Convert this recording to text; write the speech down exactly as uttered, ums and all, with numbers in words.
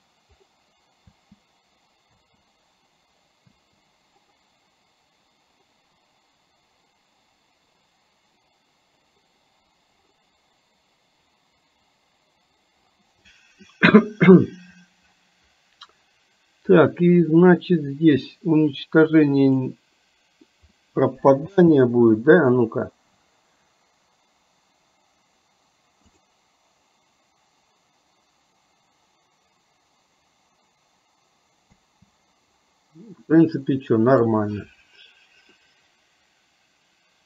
Так, и значит здесь уничтожение пропадания будет, да? А ну-ка. В принципе, что, нормально.